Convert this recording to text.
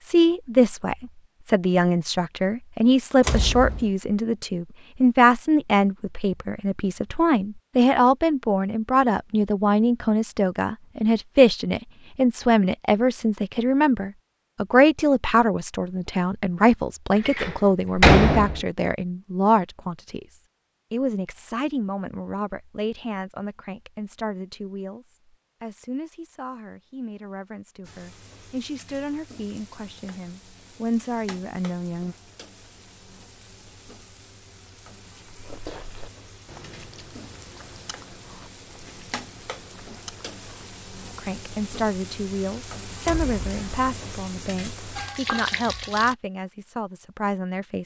"See, this way," said the young instructor, and he slipped a short fuse into the tube and fastened the end with paper and a piece of twine. They had all been born and brought up near the winding Conestoga, and had fished in it and swam in it ever since they could remember. A great deal of powder was stored in the town, and rifles, blankets, and clothing were manufactured there in large quantities. It was an exciting moment when Robert laid hands on the crank and started the 2 wheels. As soon as he saw her he made a reverence to her, and she stood on her feet and questioned him. "Whence are you, unknown young man?" Crank and started the 2 wheels down the river and passed up on the bank. He could not help laughing as he saw the surprise on their faces.